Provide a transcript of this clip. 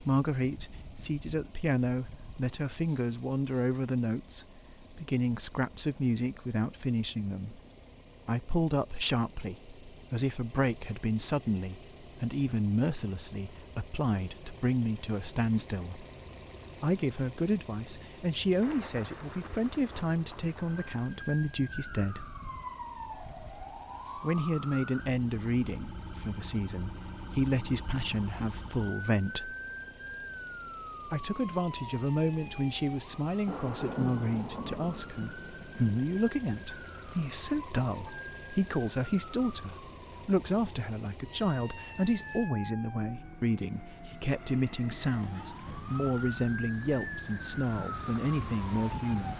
Marguerite, seated at the piano, let her fingers wander over the notes, beginning scraps of music without finishing them. I pulled up sharply, as if a brake had been suddenly, and even mercilessly, applied to bring me to a standstill. I give her good advice, and she only says it will be plenty of time to take on the Count when the Duke is dead. When he had made an end of reading, for the season, he let his passion have full vent. I took advantage of a moment when she was smiling across at Marguerite to ask her, "Whom are you looking at? He is so dull. He calls her his daughter, looks after her like a child, and is always in the way." Reading, he kept emitting sounds, more resembling yelps and snarls than anything more human.